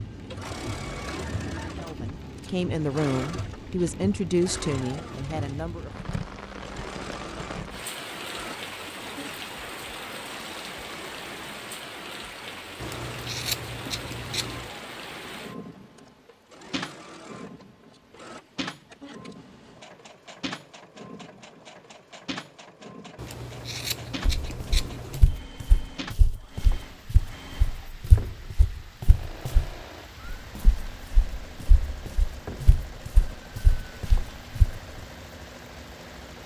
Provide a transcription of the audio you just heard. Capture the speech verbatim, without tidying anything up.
Kelvin came in the room. He was introduced to me and had a number of...